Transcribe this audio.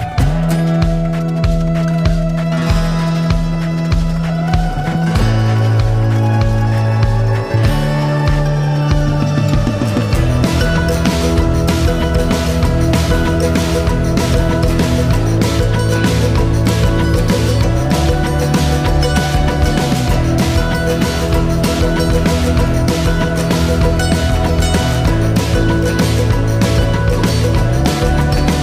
(no speech)